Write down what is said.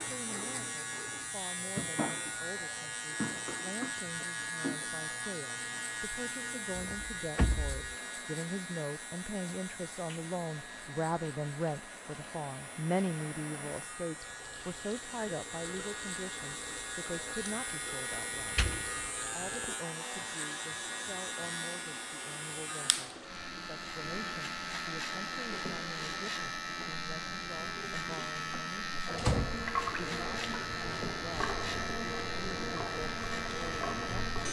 So in America, far more than most older countries, land changes hands by sale. The purchaser going into debt for it, getting his note, and paying interest on the loan rather than rent for the farm. Many medieval estates were so tied up by legal conditions that they could not be sold outright. All that the owner could do was sell or mortgage the annual rental. Such donation, the essential determining difference between renting wealth and borrowing money, is not